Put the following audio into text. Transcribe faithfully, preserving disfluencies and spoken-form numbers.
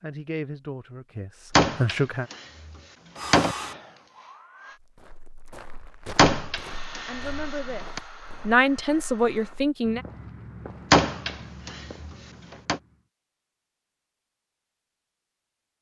and he gave his daughter a kiss and shook hands. And remember this. Nine-tenths of what you're thinking now.